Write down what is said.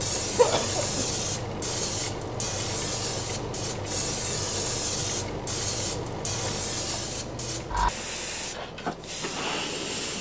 (no speech)